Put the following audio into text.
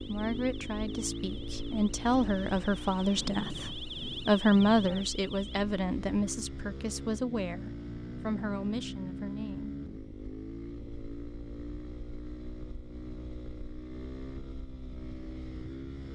Margaret tried to speak and tell her of her father's death. Of her mother's, it was evident that Mrs. Purkis was aware, from her omission of her name.